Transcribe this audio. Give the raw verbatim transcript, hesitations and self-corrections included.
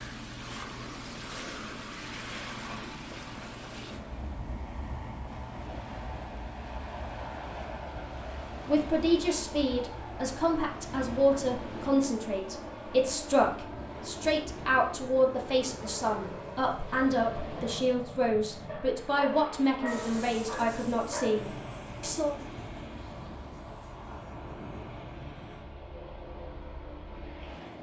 With prodigious speed, as compact as water concentrate, it struck, straight out toward the face of the sun. Up and up the shields rose, but by what mechanism raised I could not see. So